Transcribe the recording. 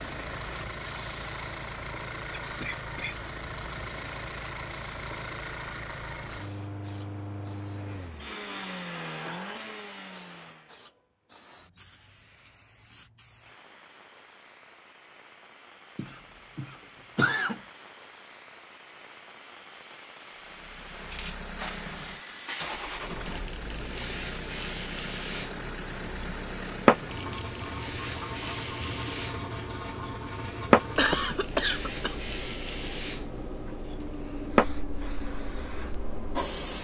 (no speech)